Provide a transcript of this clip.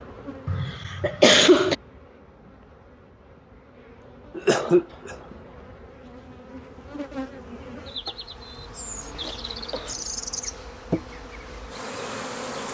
(no speech)